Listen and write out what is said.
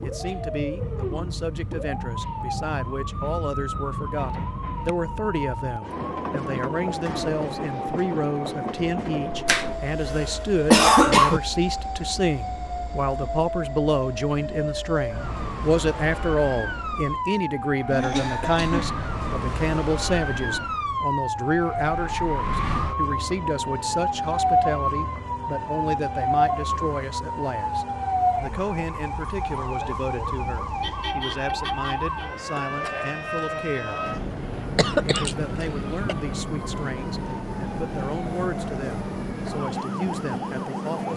It seemed to be the one subject of interest beside which all others were forgotten. There were 30 of them, and they arranged themselves in 3 rows of 10 each, and as they stood, they never ceased to sing, while the paupers below joined in the strain. Was it, after all, in any degree better than the kindness of the cannibal savages on those drear outer shores, who received us with such hospitality, but only that they might destroy us at last? The Kohen in particular was devoted to her. He was absent-minded, silent, and full of care. It was that they would learn these sweet strains and put their own words to them, so as to use them at the awful